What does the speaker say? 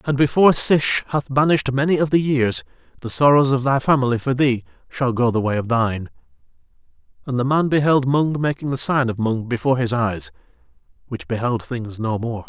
And before Sish hath banished many of the years, the sorrows of thy family for thee shall go the way of thine. And the man beheld Mung making the sign of Mung before his eyes, which beheld things no more.